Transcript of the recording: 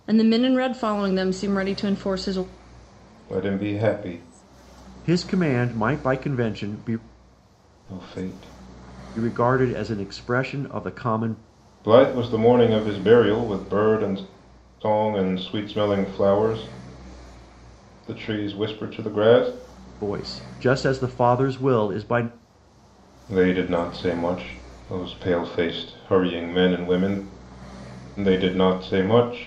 And the men in red following them seem ready to enforce his... Let him be happy. His command might by convention be regarded as an expression of the common... Blithe was the morning of his burial, with bird and song and sweet-smelling flowers. The trees whispered to the grass. Voice, just as the Father's will is by... They did not say much, those pale-faced, hurrying men and women. They did not say much.